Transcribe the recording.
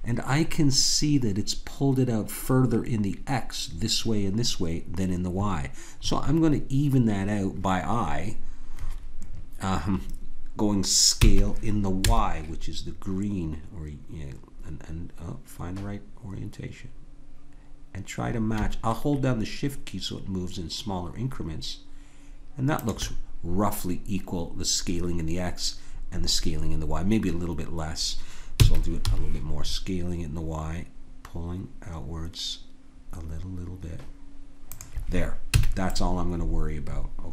And I can see that it's pulled it out further in the x this way and this way than in the y. So I'm going to even that out by I going scale in the y, which is the green, or find the right orientation. And try to match. I'll hold down the shift key so it moves in smaller increments. And that looks roughly equal, the scaling in the x and the scaling in the y, maybe a little bit less. So I'll do it a little bit more, scaling it in the y, pulling outwards a little bit. There, that's all I'm going to worry about.